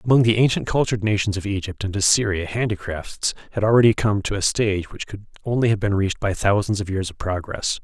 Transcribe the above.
Among the ancient cultured nations of Egypt and Assyria, handicrafts had already come to a stage which could only have been reached by thousands of years of progress.